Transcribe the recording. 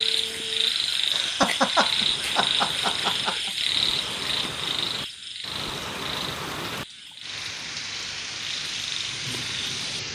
(no speech)